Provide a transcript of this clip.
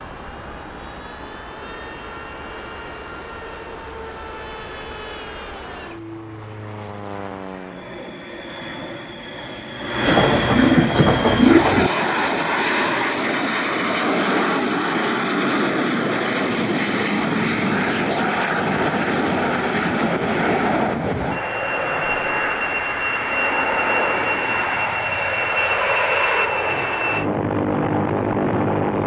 (no speech)